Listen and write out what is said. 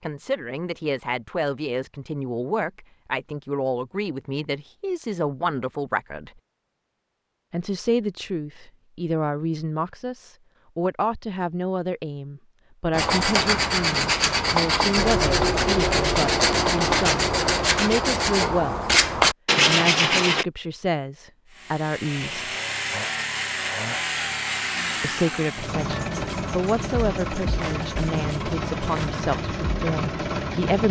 Considering that he has had 12 years' continual work, I think you'll all agree with me that his is a wonderful record. And to say the truth, either our reason mocks us, or it ought to have no other aim, but our contentment only, nor seems other anything but, in some, to make us live well, and as the Holy Scripture says, at our ease. The sacred expression. For whatsoever personage a man takes upon himself to perform, he ever